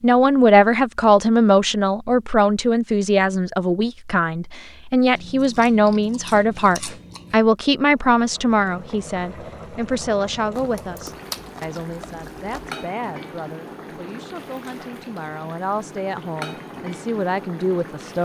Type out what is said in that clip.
No one would ever have called him emotional or prone to enthusiasms of a weak kind, and yet he was by no means hard of heart. "I will keep my promise tomorrow," he said, "and Priscilla shall go with us." Eyes only said, "That's bad, brother, but you shall go hunting tomorrow, and I'll stay at home and see what I can do with the stone."